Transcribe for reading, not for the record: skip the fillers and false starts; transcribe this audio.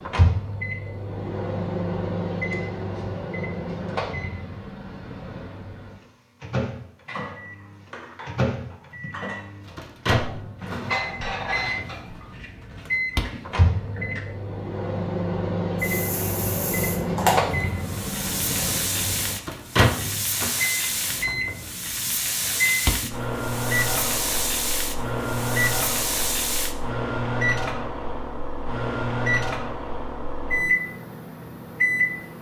(no speech)